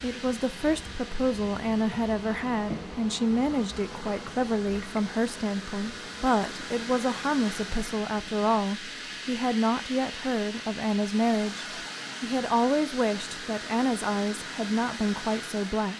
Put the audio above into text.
It was the first proposal Anna had ever had, and she managed it quite cleverly from her standpoint. But it was a harmless epistle after all. He had not yet heard of Anna's marriage. He had always wished that Anna's eyes had not been quite so black.